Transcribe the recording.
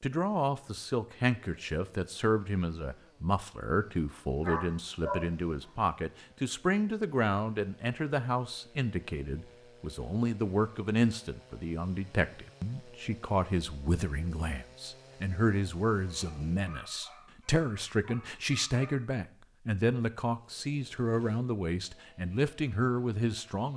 To draw off the silk handkerchief that served him as a muffler, to fold it and slip it into his pocket, to spring to the ground and enter the house indicated, was only the work of an instant for the young detective. She caught his withering glance and heard his words of menace. Terror-stricken, she staggered back, and then Lecoq seized her around the waist, and lifting her with his strong